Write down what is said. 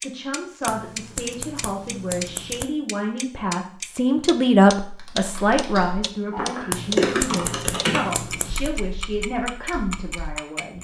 The chums saw that the stage had halted where a shady, winding path seemed to lead up a slight rise through a plantation of trees. Oh, she'll wish she had never come to Briarwood.